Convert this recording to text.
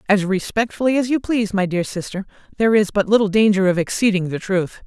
As respectfully as you please, my dear sister. There is but little danger of exceeding the truth.